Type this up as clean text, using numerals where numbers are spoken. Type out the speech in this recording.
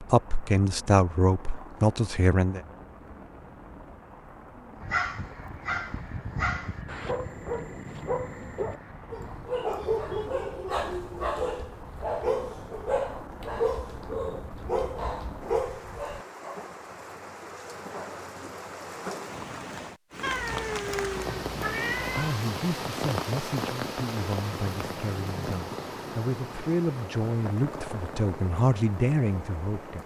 Up came the stout rope, knotted here and there. And with a thrill of joy looked for the token, hardly daring to hope that